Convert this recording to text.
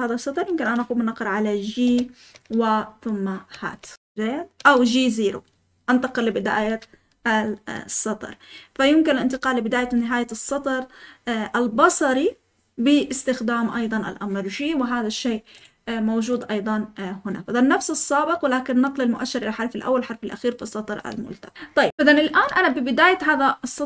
هذا السطر يمكن أن أقوم بالنقر على جي وثم هات جيد، أو جي 0 أنتقل لبداية السطر. فيمكن الانتقال لبداية ونهاية السطر البصري باستخدام أيضا الأمر جي، وهذا الشيء موجود أيضا هنا. فإذا نفس السابق ولكن نقل المؤشر إلى الحرف الأول والحرف الأخير في السطر الملتقى. طيب إذا الآن أنا ببداية هذا السطر